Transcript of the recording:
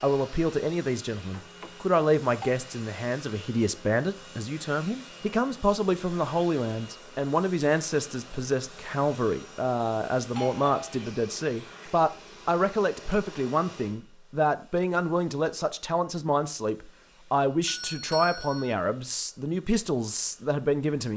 I will appeal to any of these gentlemen. Could I leave my guests in the hands of a hideous bandit, as you term him? He comes possibly from the Holy Land, and one of his ancestors possessed Calvary, as the Mortmarts did the Dead Sea. But I recollect perfectly one thing, that being unwilling to let such talents as mine sleep, I wished to try upon the Arabs the new pistols that had been given to me.